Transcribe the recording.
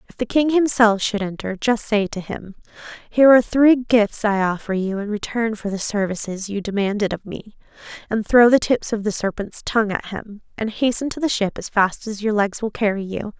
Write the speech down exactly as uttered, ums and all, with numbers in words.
If the king himself should enter, just say to him, 'Here are three gifts I offer you in return for the services you demanded of me,' and throw the tips of the serpent's tongue at him, and hasten to the ship as fast as your legs will carry you,